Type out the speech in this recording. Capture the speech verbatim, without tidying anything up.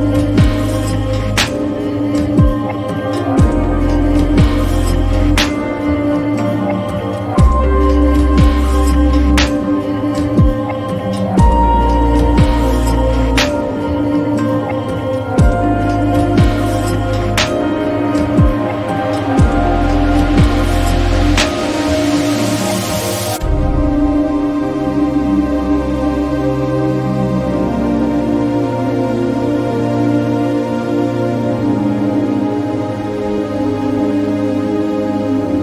(no speech)